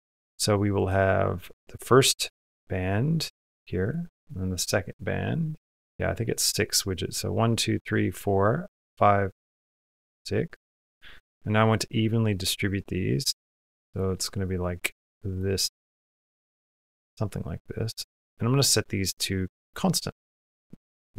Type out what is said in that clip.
So we will have the first band here, and then the second band. Yeah, I think it's 6 widgets. So 1, 2, 3, 4, 5, 6. And now I want to evenly distribute these. So it's going to be like this, something like this. And I'm going to set these to constant.